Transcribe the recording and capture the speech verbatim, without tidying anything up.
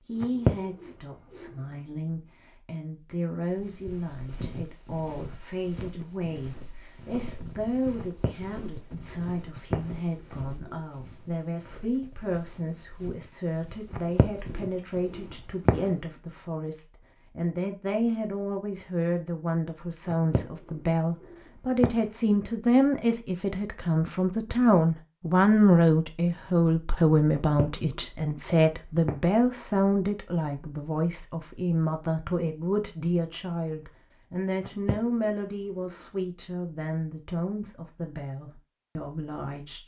He had stopped smiling, and the rosy light had all faded away, as though the candles inside of him had gone out. There were three persons who asserted they had penetrated to the end of the forest, and that they had always heard the wonderful sounds of the bell, but it had seemed to them as if it had come from the town. One wrote a whole poem about it, and said the bell sounded like the voice of a mother to a good dear child, and that no melody was sweeter than the tones of the bell. "You're obliged